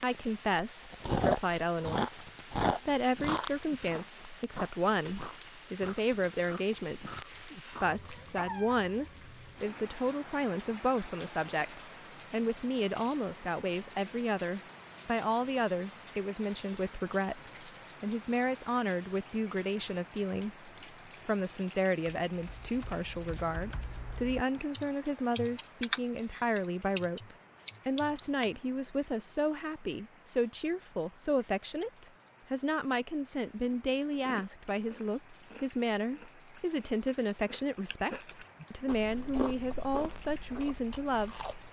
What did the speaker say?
I confess, replied Eleanor, that every circumstance, except one, is in favor of their engagement. But that one is the total silence of both on the subject, and with me it almost outweighs every other. By all the others it was mentioned with regret, and his merits honored with due gradation of feeling, from the sincerity of Edmund's too partial regard, to the unconcern of his mother's speaking entirely by rote. And last night he was with us so happy, so cheerful, so affectionate? Has not my consent been daily asked by his looks, his manner, his attentive and affectionate respect, to the man whom we have all such reason to love?